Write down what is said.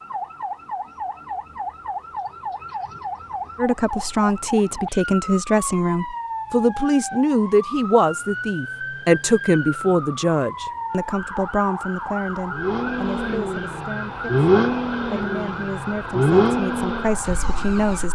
A cup of strong tea to be taken to his dressing room. For the police knew that he was the thief and took him before the judge. The comfortable brougham from the Clarendon, and his face had a stern fixed, like a man who has nerved himself to meet some crisis which he knows is